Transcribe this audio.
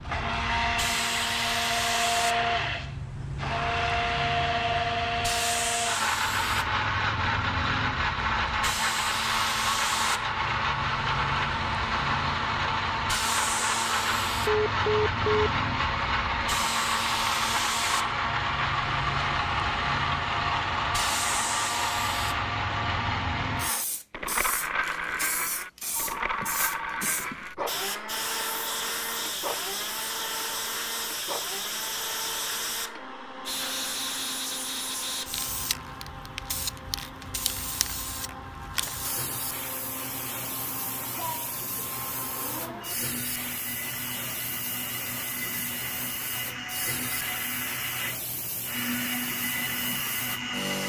(no speech)